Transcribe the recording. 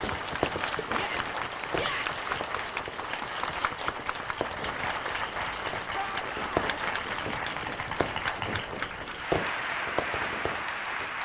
(no speech)